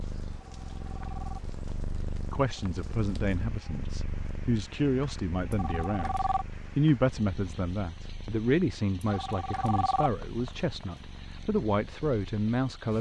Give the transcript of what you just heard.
Questions of present-day inhabitants, whose curiosity might then be aroused. He knew better methods than that. That really seemed most like a common sparrow was chestnut, with a white throat and mouse-coloured